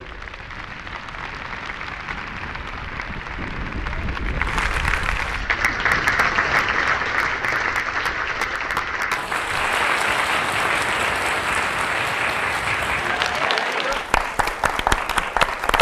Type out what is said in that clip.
(no speech)